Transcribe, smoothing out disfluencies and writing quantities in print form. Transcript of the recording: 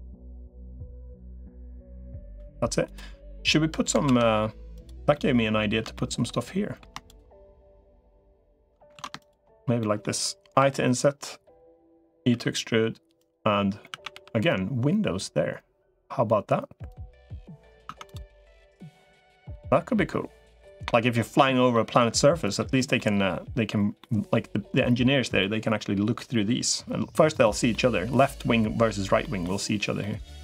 That's it. Should we put some... that gave me an idea to put some stuff here. Maybe like this. I to inset, E to extrude, and again, windows there. How about that? That could be cool. Like if you're flying over a planet's surface, at least they can like the engineers there, they can actually look through these. And first they'll see each other. Left wing versus right wing will see each other here.